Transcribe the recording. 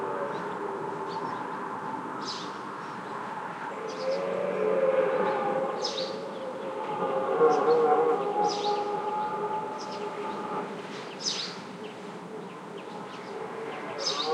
(no speech)